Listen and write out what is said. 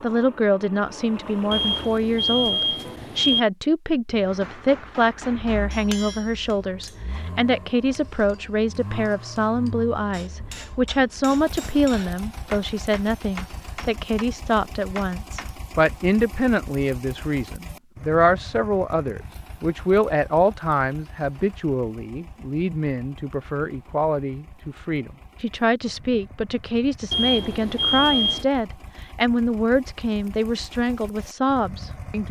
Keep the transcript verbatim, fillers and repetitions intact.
The little girl did not seem to be more than four years old. She had two pigtails of thick flaxen hair hanging over her shoulders, and at Katie's approach raised a pair of solemn blue eyes, which had so much appeal in them, though she said nothing, that Katie stopped at once. But independently of this reason, there are several others, which will at all times habitually lead men to prefer equality to freedom. She tried to speak, but to Katie's dismay began to cry instead, and when the words came, they were strangled with sobs.